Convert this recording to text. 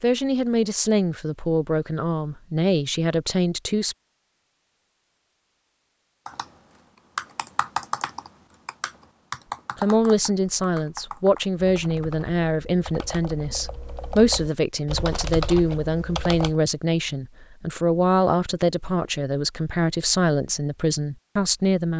Virginie had made a sling for the poor broken arm. Nay, she had obtained 2 Clement listened in silence, watching Virginie with an air of infinite tenderness. Most of the victims went to their doom with uncomplaining resignation, and for a while after their departure there was comparative silence in the prison house near the